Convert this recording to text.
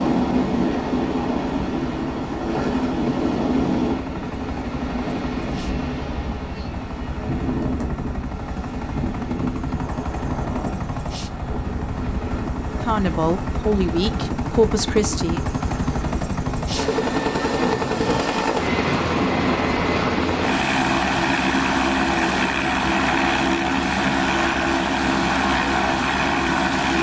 Carnival, Holy Week, Corpus Christi.